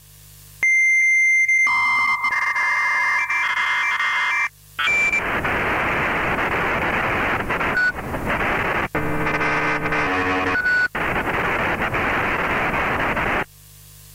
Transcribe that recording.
(no speech)